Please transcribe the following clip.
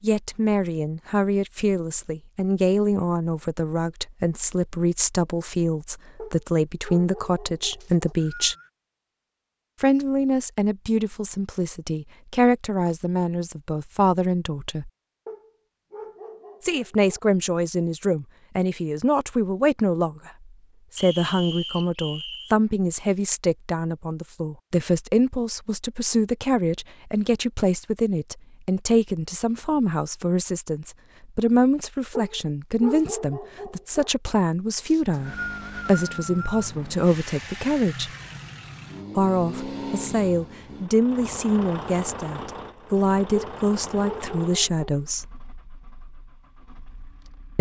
Yet Marian hurried fearlessly and gaily on over the rugged and slippery stubble fields that lay between the cottage and the beach. Friendliness and a beautiful simplicity characterized the manners of both father and daughter. "See if Nace Grimshaw is in his room, and if he is not, we will wait no longer," said the hungry Commodore, thumping his heavy stick down upon the floor. Their first impulse was to pursue the carriage and get you placed within it, and taken to some farmhouse for assistance, but a moment's reflection convinced them that such a plan was futile, as it was impossible to overtake the carriage. Far off, a sail, dimly seen or guessed at, glided ghost-like through the shadows.